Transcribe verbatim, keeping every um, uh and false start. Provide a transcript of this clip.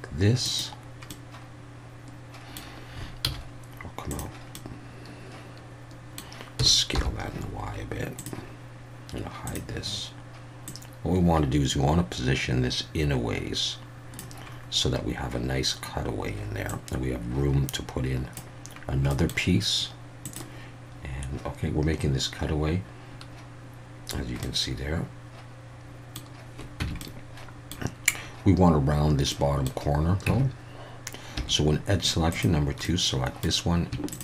this. I'll come out, scale that in Y a bit. I'm going to hide this. What we want to do is we want to position this in a ways so that we have a nice cutaway in there, and we have room to put in another piece. And okay, we're making this cutaway, as you can see there. We want to round this bottom corner though. So in edge selection number two, select this one,